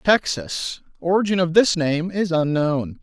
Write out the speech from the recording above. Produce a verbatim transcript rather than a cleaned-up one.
Texas. Origin of this name is unknown.